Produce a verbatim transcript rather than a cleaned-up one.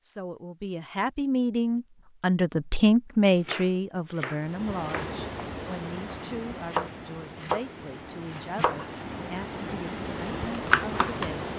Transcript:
So it will be a happy meeting under the pink May tree of Laburnum Lodge when these two are restored safely to each other after the excitement of the day.